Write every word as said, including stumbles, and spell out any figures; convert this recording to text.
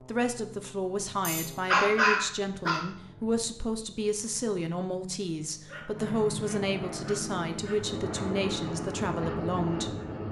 The rest of the floor was hired by a very rich gentleman who was supposed to be a Sicilian or Maltese, but the host was unable to decide to which of the two nations the traveller belonged.